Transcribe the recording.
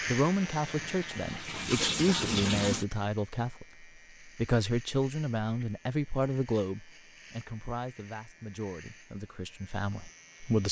The Roman Catholic Church, then, exclusively merits the title of Catholic, because her children abound in every part of the globe, and comprise the vast majority of the Christian family. With the